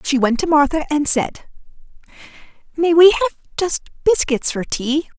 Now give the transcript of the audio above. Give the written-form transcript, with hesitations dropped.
She went to Martha and said, "May we have just biscuits for tea?"